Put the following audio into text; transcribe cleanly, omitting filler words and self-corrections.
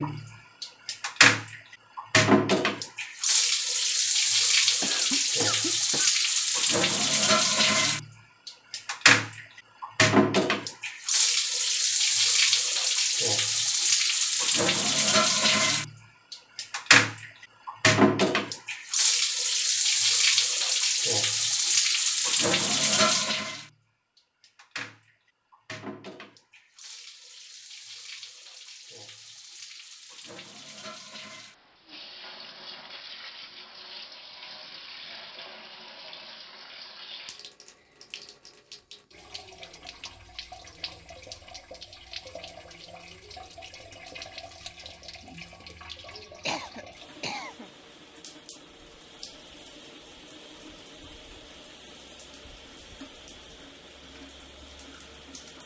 (no speech)